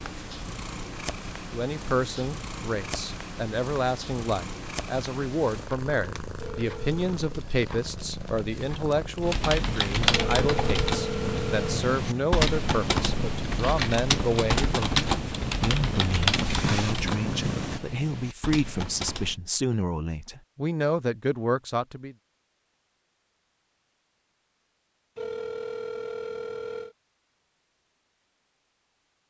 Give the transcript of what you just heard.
To any person, grace, and everlasting life, as a reward for merit. The opinions of the Papists are the intellectual pipe dreams of idle cates, that serve no other purpose but to draw men away from truth. They all believe what the veiled stranger, that he'll be freed from suspicion sooner or later. We know that good works ought to be